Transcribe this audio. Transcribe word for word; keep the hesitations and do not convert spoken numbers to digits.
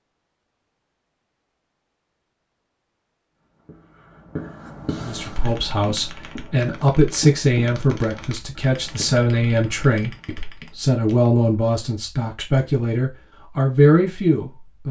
Mister Pulp's house, and up at six a.m. for breakfast to catch the seven a.m. train, said a well-known Boston stock speculator, are very few